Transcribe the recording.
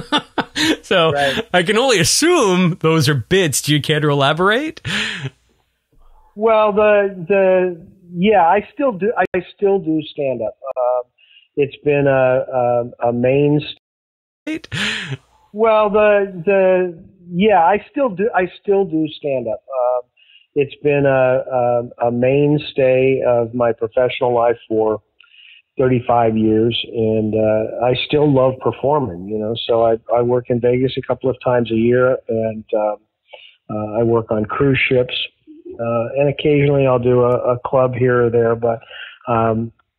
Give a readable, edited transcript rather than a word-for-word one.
So right. I can only assume those are bits. Do you care to elaborate? Well, I still do stand up. It's been a mainstay. Well, I still do stand up. It's been a mainstay of my professional life for 35 years, and I still love performing. So I work in Vegas a couple of times a year, and I work on cruise ships, and occasionally I'll do a club here or there. But